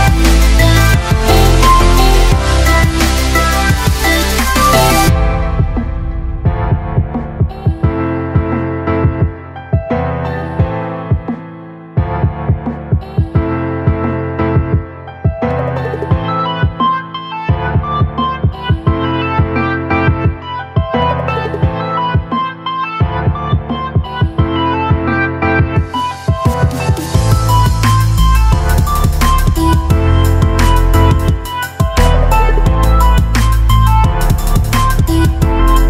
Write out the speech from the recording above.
(no speech)